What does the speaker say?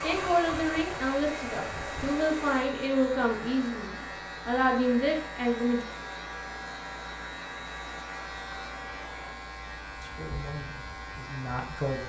Take hold of the ring and lift it up. You will find it will come easily. Aladdin did as the magician. This poor woman is not going